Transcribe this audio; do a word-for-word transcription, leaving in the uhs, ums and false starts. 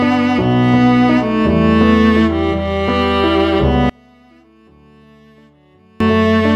(no speech)